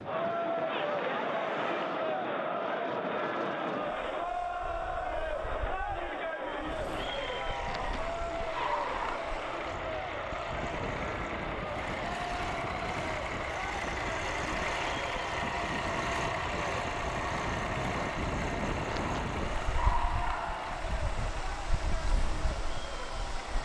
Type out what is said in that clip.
(no speech)